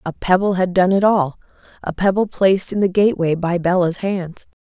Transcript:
A pebble had done it all, a pebble placed in the gateway by Bella's hands.